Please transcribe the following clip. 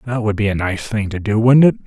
That would be a nice thing to do, wouldn't it?